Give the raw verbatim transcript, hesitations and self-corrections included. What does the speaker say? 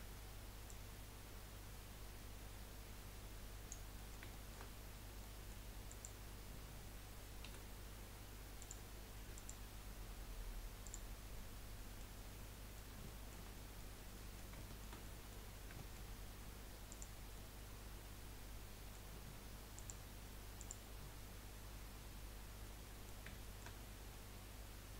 (no speech)